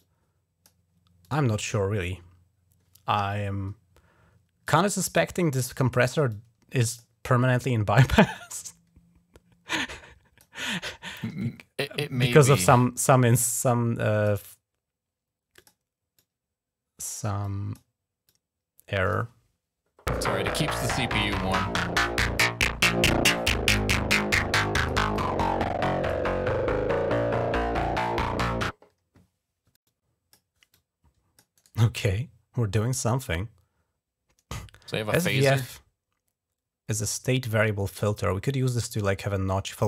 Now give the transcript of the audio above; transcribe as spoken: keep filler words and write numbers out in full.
I'm not sure really. I am kind of suspecting this compressor is permanently in bypass. it, it may because be. of some some in some uh, some error. Sorry, it keeps the C P U warm. Okay, we're doing something. So you have a S V F phaser? Is a state variable filter. We could use this to like have a notch